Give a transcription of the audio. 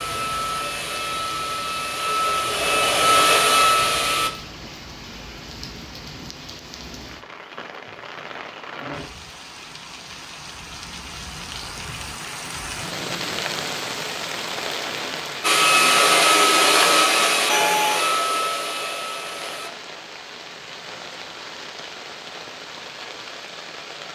(no speech)